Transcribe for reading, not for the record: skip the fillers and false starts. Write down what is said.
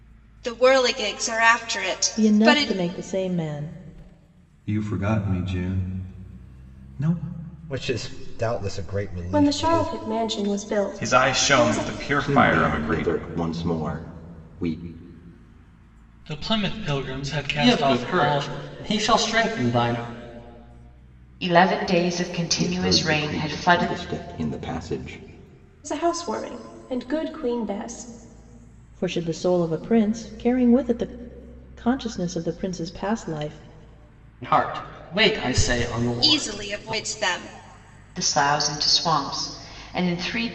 The whirligigs are after it. Be enough to make the same man. You've forgotten me, June. No. Which is doubtless a great relief. When the Charlotte's mansion was built, his eyes shone with the pure fire of a greeter. Once more, weep. The Plymouth Pilgrims had cast off her. He shall strengthen thine. 11 days of continuous rain had flooded in the passage. It was a housewarming, and good Queen Bess. For should the soul of a prince, carrying with it the consciousness of the prince's past life, heart, wait, I say, on the Lord, easily avoids them, the sloughs into swamps, and in 3